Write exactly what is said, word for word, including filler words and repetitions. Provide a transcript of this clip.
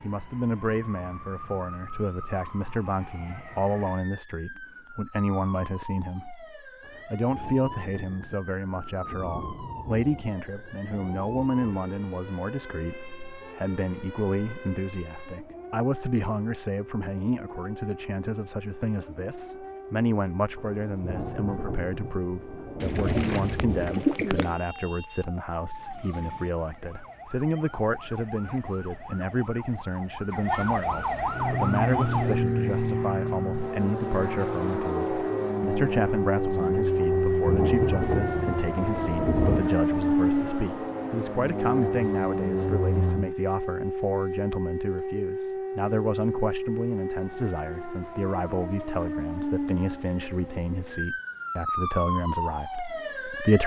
He must have been a brave man for a foreigner to have attacked Mister Bonteen all alone in the street, when anyone might have seen him. I don't feel to hate him so very much after all. Lady Cantrip, than whom no woman in London was more discreet, had been equally enthusiastic. I was to be hung or saved from hanging according to the chances of such a thing as this? Many went much further than this, and were prepared to prove that were he once condemned, he could not afterwards sit in the House, even if re-elected. Sitting of the court should have been concluded, and everybody concerned should have been somewhere else, but the matter was sufficient to justify almost any departure from the town. Mister Chaffanbrass was on his feet before the Chief Justice had taken his seat, but the judge was the first to speak. It is quite a common thing nowadays for ladies to make the offer and for gentlemen to refuse. Now there was unquestionably an intense desire, since the arrival of these telegrams, that Phineas Finn should retain his seat after the telegrams arrived. The